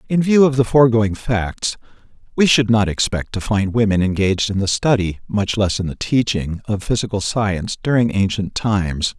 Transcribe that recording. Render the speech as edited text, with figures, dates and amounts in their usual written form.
In view of the foregoing facts, we should not expect to find women engaged in the study, much less in the teaching, of physical science during ancient times.